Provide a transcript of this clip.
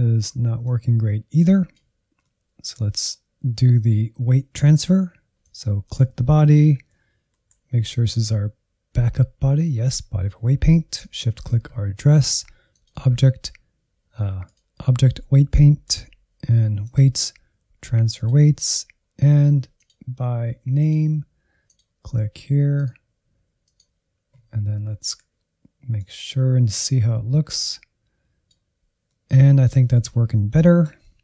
is not working great either. So let's do the weight transfer. So click the body, make sure this is our backup body. Yes, body for weight paint. Shift click our address, object, object weight paint, and weights, transfer weights, and by name, click here. And then let's make sure and see how it looks. And I think that's working better.